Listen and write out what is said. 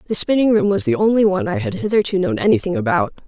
The spinning room was the only one I had hitherto known anything about.